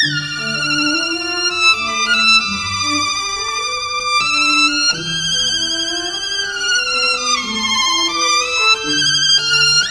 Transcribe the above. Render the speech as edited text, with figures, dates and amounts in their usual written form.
(no speech)